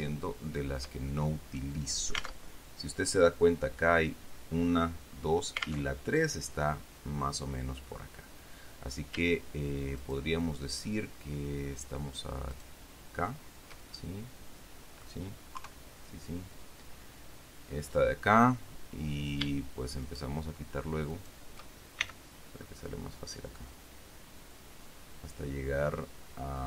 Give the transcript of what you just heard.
de las que no utilizo. Si usted se da cuenta, acá hay 1, 2 y la 3 está más o menos por acá. Así que podríamos decir que estamos acá. ¿Sí? Esta de acá. Y pues empezamos a quitar luego, para que sale más fácil acá, hasta llegar a